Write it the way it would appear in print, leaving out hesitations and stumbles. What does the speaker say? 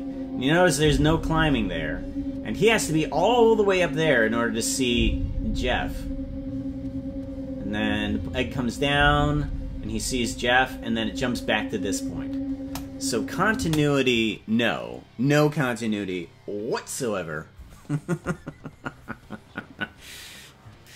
You notice there's no climbing there. And he has to be all the way up there in order to see Jeff. And then Egg comes down, and he sees Jeff, and then it jumps back to this point. So continuity, no. No continuity whatsoever.